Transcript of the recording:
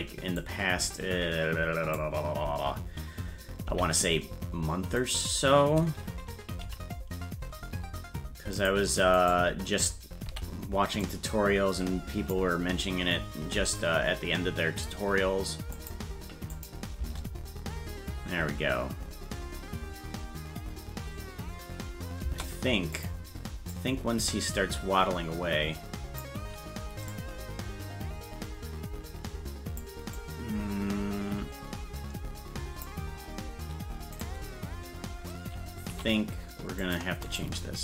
in the past, I want to say month or so, because I was just watching tutorials and people were mentioning it just at the end of their tutorials. There we go. I think once he starts waddling away. I think we're gonna have to change this.